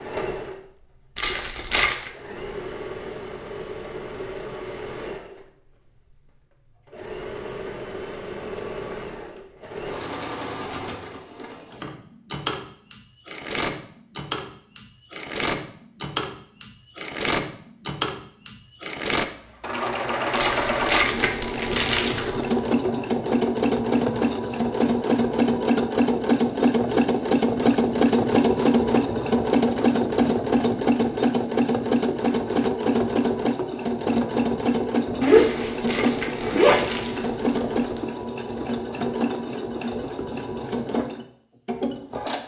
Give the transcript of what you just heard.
(no speech)